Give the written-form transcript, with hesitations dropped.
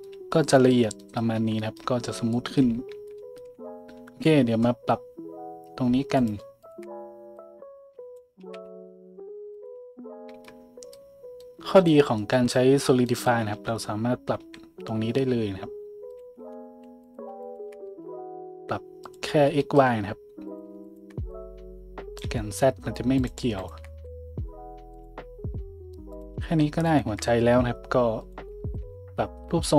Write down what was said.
ก็จะละเอียดประมาณนี้นะครับก็จะสมูทขึ้นโอเคเดี๋ยวมาปรับตรงนี้กันข้อดีของการใช้ Solidify นะครับเราสามารถปรับตรงนี้ได้เลยนะครับปรับแค่ x y นะครับแกน z มันจะไม่มาเกี่ยวแค่นี้ก็ได้หัวใจแล้วนะครับก็ปรับรูปทรง